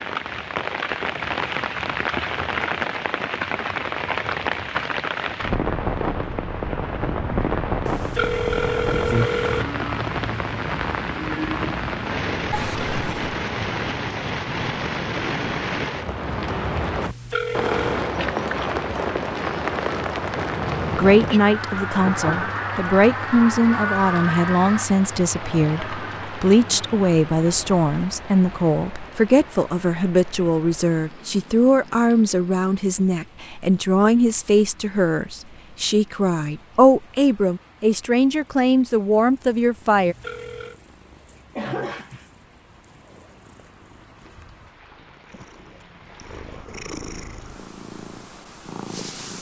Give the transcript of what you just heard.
Great night of the council. The bright crimson of autumn had long since disappeared, bleached away by the storms and the cold. Forgetful of her habitual reserve, she threw her arms around his neck, and drawing his face to hers, she cried, "Oh, Abram, a stranger claims the warmth of your fire."